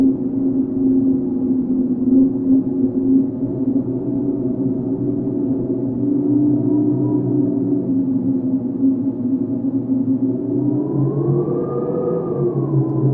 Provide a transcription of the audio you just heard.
(no speech)